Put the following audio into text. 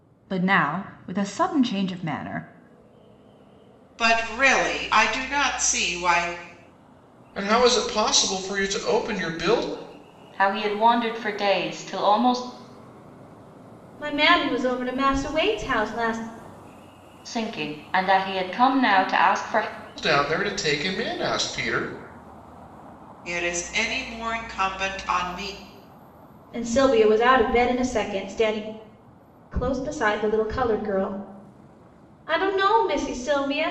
But now, with a sudden change of manner, "But really, I do not see why..." "And how is it possible for you to open your bill?" How he had wandered for days, till almost... "My mammy was over to Master Wade's house last..." Sinking, and that he had come now to ask for... "Down there to take him in," asked Peter. "It is any more incumbent on me..." And Sylvia was out of bed in a second, standing close beside the little colored girl. "I don't know, Missy Sylvia.